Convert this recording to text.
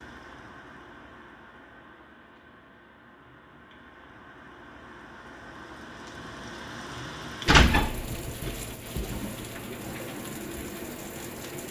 (no speech)